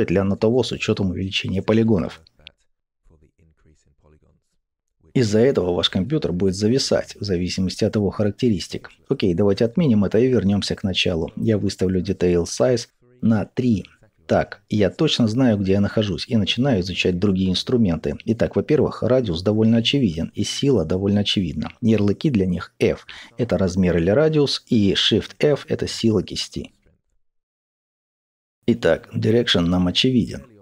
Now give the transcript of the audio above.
ли оно того с учетом увеличения полигонов. Из-за этого ваш компьютер будет зависать, в зависимости от его характеристик. Окей, давайте отменим это и вернемся к началу. Я выставлю Detail Size на 3. Так, я точно знаю, где я нахожусь, и начинаю изучать другие инструменты. Итак, во-первых, радиус довольно очевиден, и сила довольно очевидна. Ярлыки для них F – это размер или радиус, и Shift-F – это сила кисти. Итак, Direction нам очевиден.